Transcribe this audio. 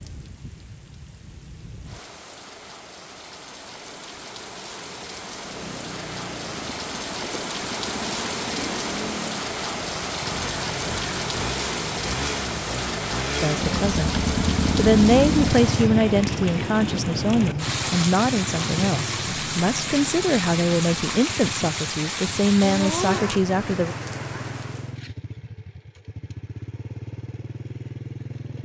There's the present. For then they who place human identity in consciousness only, and not in something else, must consider how they will make the infant Socrates the same man with Socrates after the